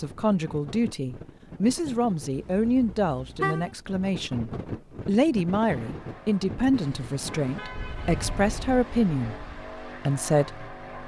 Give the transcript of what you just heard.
of conjugal duty, Mrs. Romsey only indulged in an exclamation. Lady Myrie, independent of restraint, expressed her opinion, and said,